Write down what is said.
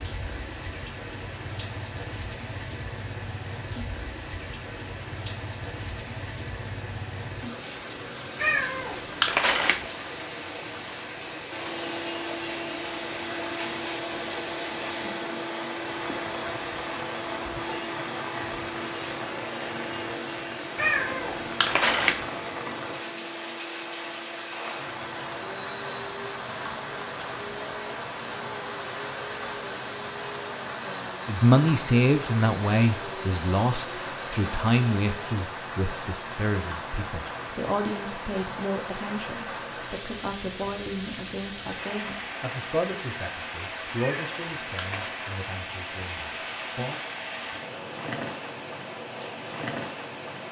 Money saved in that way was lost through time wasted with dispirited people. The audience paid no attention because of the boiling against a flame. At the start of this episode, the orchestra was playing and the dancers were in.